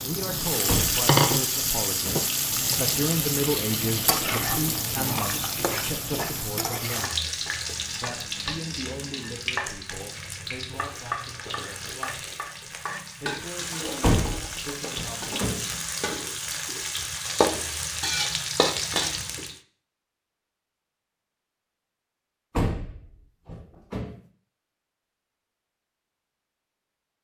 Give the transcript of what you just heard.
We are told by the Church apologists that during the Middle Ages, the priests and monks kept up the course of life. But being the only literate people, they brought back the story of the life. They poured the